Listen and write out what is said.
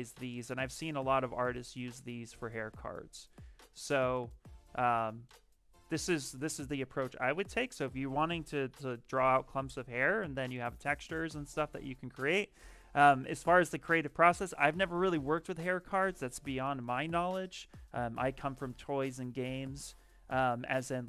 these, and I've seen a lot of artists use these for hair cards. So this is the approach I would take. So if you're wanting to draw out clumps of hair, and then you have textures and stuff that you can create. As far as the creative process, I've never really worked with hair cards. That's beyond my knowledge. I come from toys and games, as in